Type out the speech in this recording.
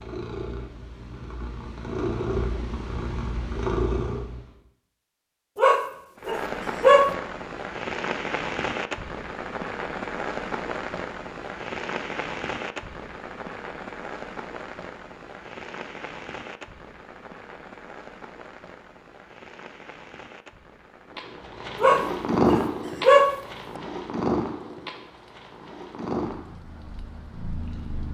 (no speech)